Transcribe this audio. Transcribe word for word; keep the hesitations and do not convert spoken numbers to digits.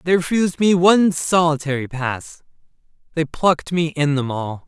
They refused me one solitary pass. They plucked me in the mall.